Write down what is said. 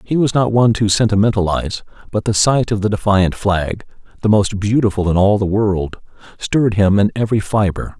He was not one to sentimentalize, but the sight of the defiant flag, the most beautiful in all the world, stirred him in every fiber.